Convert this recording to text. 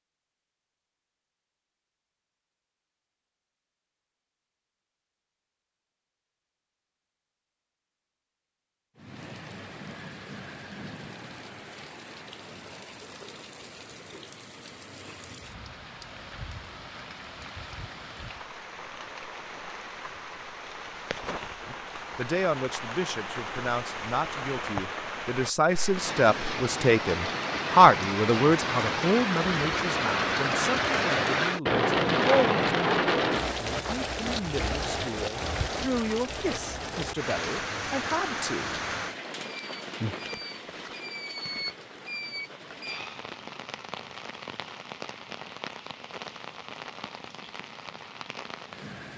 The day on which the bishops were pronounced not guilty, the decisive step was taken. Hardly were the words out of Old Mother Nature's mouth when something landed in the lids of both men. Right in the middle of school. "Threw you a kiss, Mr. Bellew. I had to."